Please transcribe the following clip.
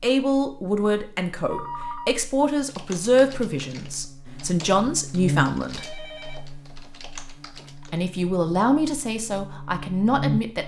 Abel, Woodward & Co., exporters of preserved provisions, St John's, Newfoundland. And if you will allow me to say so, I cannot admit that